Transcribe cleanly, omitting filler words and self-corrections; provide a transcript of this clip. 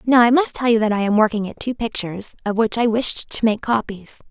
Now I must tell you that I am working at 2 pictures, of which I wished to make copies.